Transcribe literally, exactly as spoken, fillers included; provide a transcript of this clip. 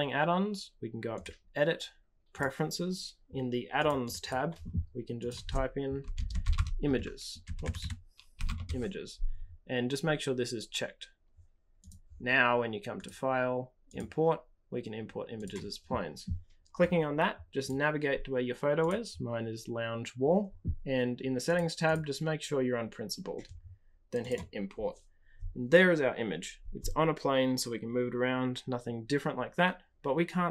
add-ons, we can go up to Edit, Preferences. In the Add-ons tab, we can just type in images. Oops, images, and just make sure this is checked. Now, when you come to File, Import, we can import images as planes. Clicking on that, just navigate to where your photo is. Mine is lounge wall, and in the Settings tab, just make sure you're unprincipled. Then hit Import. And there is our image. It's on a plane, so we can move it around. Nothing different like that, but we can't